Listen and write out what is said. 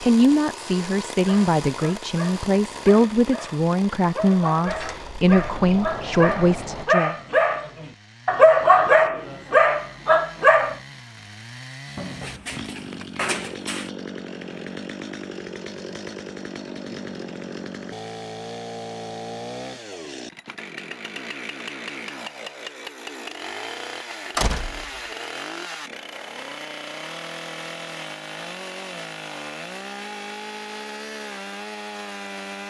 Can you not see her sitting by the great chimney place filled with its roaring, crackling logs, in her quaint, short-waisted dress?